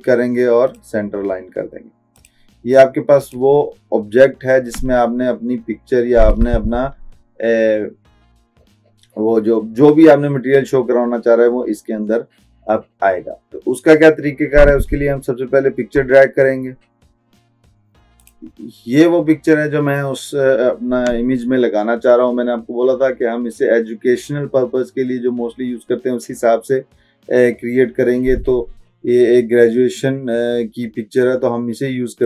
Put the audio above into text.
करेंगे और centre line कर देंगे। ये आपके पास वो ऑब्जेक्ट है जिसमें आपने अपनी पिक्चर या आपने अपना वो जो भी आपने मटेरियल शो कराना चाह रहे हैं वो इसके अंदर अब आएगा। तो उसका क्या तरीकेकार है, उसके लिए हम सबसे पहले पिक्चर ड्रैग करेंगे। ये वो पिक्चर है जो मैं उस अपना इमेज में लगाना चाह रहा हूँ। मैंने आपको बोला था कि हम इसे एजुकेशनल पर्पस के लिए जो मोस्टली यूज़ करते हैं उस हिसाब से क्रिएट करेंगे। तो ये एक ग्रेजुएशन की पिक्चर है तो हम इसे यूज़